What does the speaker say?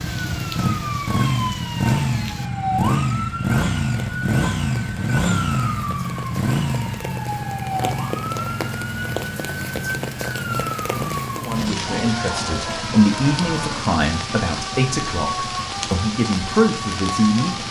In the evening of the crime, about 8 o'clock, on giving proof of this unique